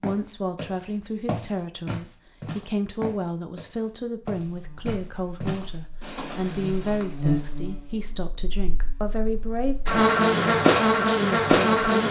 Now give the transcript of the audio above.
Once, while travelling through his territories, he came to a well that was filled to the brim with clear cold water, and being very thirsty, he stopped to drink. A very brave person